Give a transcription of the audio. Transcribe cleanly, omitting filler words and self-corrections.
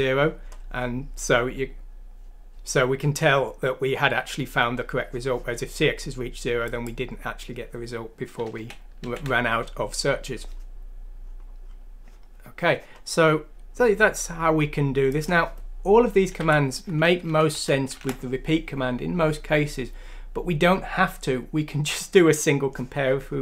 0, and so we can tell that we had actually found the correct result, whereas if Cx has reached 0, then we didn't actually get the result before we ran out of searches. Okay, so that's how we can do this. Now, all of these commands make most sense with the repeat command in most cases, but we don't have to. We can just do a single compare if we